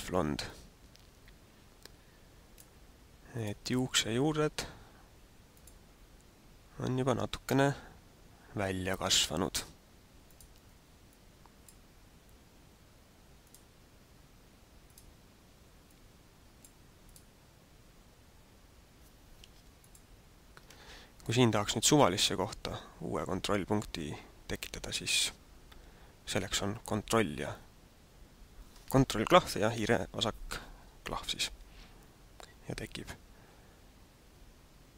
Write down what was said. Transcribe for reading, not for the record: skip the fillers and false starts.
blond. Et juuksejuured on juba natukene välja kasvanud. Kui siin tahaks nüüd suvalisse kohta uue kontrollpunkti tekitada, siis selleks on kontroll ja kontrollklahv ja hiire vasak klahv siis. Ja tekib